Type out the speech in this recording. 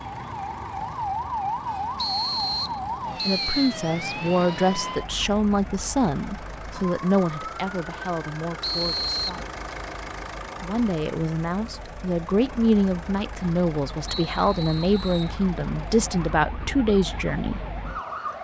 And the princess wore a dress that shone like the sun, so that no one had ever beheld a more gorgeous sight. One day it was announced that a great meeting of knights and nobles was to be held in a neighboring kingdom, distant about 2 days' journey.